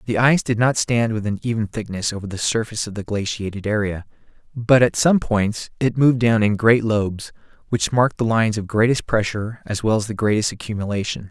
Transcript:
The ice did not stand with an even thickness over the surface of the glaciated area, but at some points it moved down in great lobes, which marked the lines of greatest pressure as well as the greatest accumulation.